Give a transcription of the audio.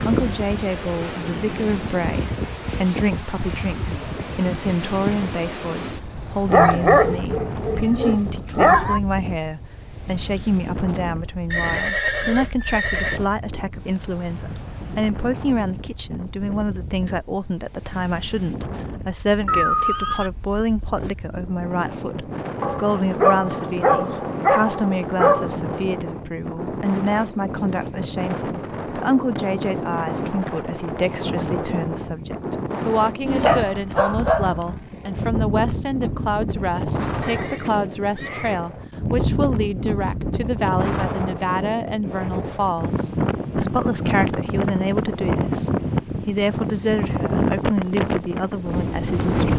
Uncle Jay bawled "The Vicar of Bray" and "Drink, puppy, drink," in a stentorian bass voice, holding me in his knee, pinching, tickling, pulling my hair, and shaking me up and down between whiles. Then I contracted a slight attack of influenza, and in poking around the kitchen, doing one of the things I oughtn't at the time I shouldn't, a servant girl tipped a pot of boiling hot liquor over my right foot, scalding it rather severely, cast on me a glance of severe disapproval, and denounced my conduct as shameful. But Uncle JJ's eyes twinkled as he dexterously turned the subject. The walking is good and almost level, and from the west end of Cloud's Rest, take the Cloud's Rest Trail, which will lead direct to the valley by the Nevada and Vernal Falls. Spotless character, he was unable to do this. He therefore deserted her and openly lived with the other woman as his mistress.